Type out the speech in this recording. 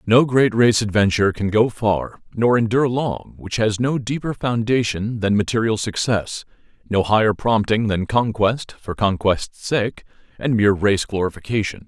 No great race adventure can go far, nor endure long, which has no deeper foundation than material success, no higher prompting than conquest for conquest's sake, and mere race glorification.